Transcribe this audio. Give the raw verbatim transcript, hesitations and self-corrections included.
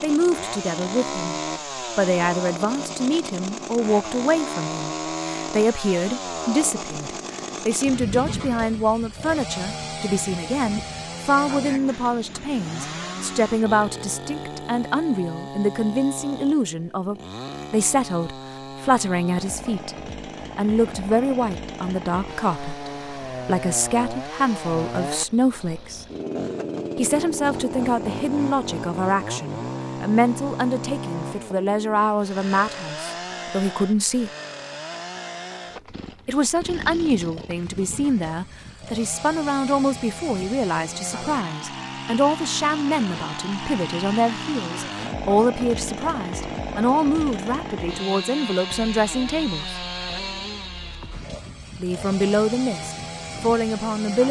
they moved together with him, but they either advanced to meet him or walked away from him. They appeared, disappeared. They seemed to dodge behind walnut furniture, to be seen again, far within the polished panes, stepping about distinct and unreal in the convincing illusion of a... They settled, fluttering at his feet, and looked very white on the dark carpet, like a scattered handful of snowflakes. He set himself to think out the hidden logic of our action, a mental undertaking fit for the leisure hours of a madhouse, though he couldn't see it. It was such an unusual thing to be seen there that he spun around almost before he realized his surprise, and all the sham men about him pivoted on their heels. All appeared surprised, and all moved rapidly towards envelopes on dressing tables. From below the mist, falling upon the